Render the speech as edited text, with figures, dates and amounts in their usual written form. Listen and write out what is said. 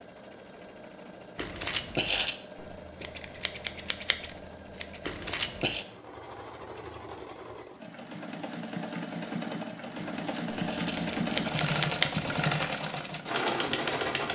(no speech)